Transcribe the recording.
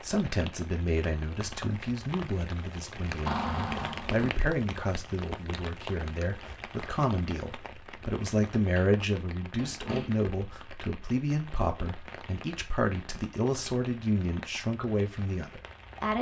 Some attempts had been made, I noticed, to infuse new blood into this dwindling firm, by repairing the costly old woodwork here and there with common deal; but it was like the marriage of a reduced old noble to a plebeian pauper, and each party to the ill assorted union shrunk away from the other.